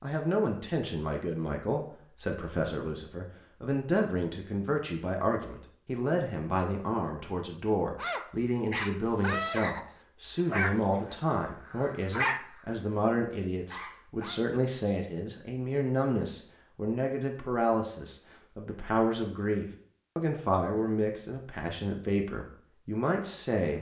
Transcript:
"I have no intention, my good Michael," said Professor Lucifer, "of endeavouring to convert you by argument." He led him by the arm towards a door leading into the building itself, soothing him all the time. "Nor is it, as the modern idiots would certainly say it is, a mere numbness or negative paralysis of the powers of grief. Fog and fire were mixed in a passionate vapour, you might say.